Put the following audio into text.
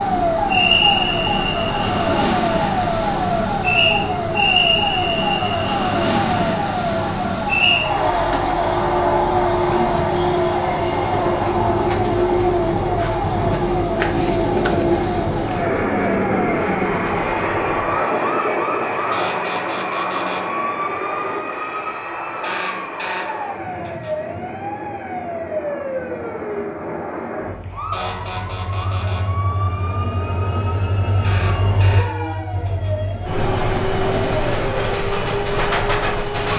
(no speech)